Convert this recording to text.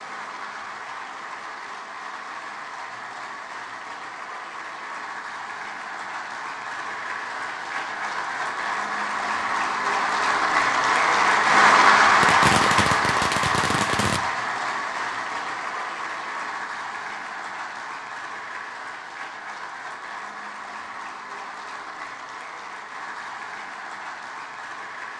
(no speech)